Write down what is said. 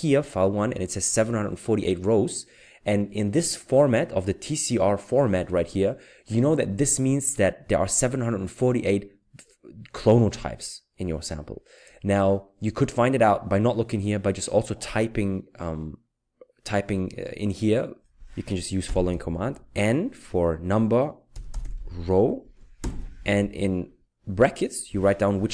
here, file 1, and it says 748 rows. And in this format of the TCR format right here, you know that this means that there are 748 clonotypes in your sample. Now, you could find it out by not looking here, by just also typing in here. You can just use following command, n for number, row, and in brackets, you write down which